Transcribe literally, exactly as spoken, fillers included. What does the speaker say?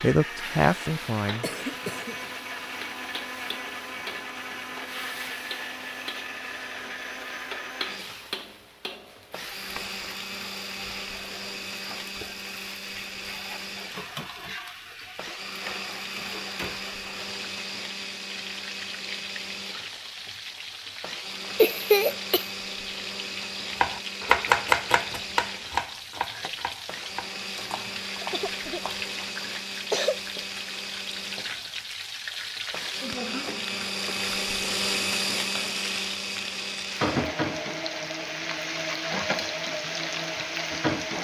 They looked half inclined.